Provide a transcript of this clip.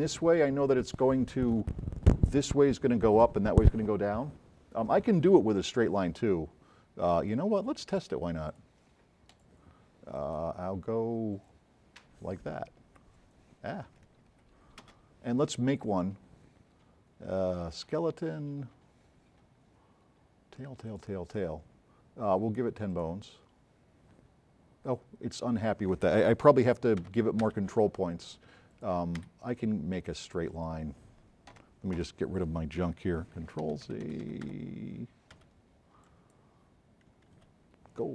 This way I know that it's going to, this way is going to go up and that way is going to go down. I can do it with a straight line too. You know what, let's test it, why not? I'll go like that. And let's make one. Skeleton, tail. We'll give it 10 bones. Oh, it's unhappy with that. I probably have to give it more control points. I can make a straight line. Let me just get rid of my junk here. Control Z.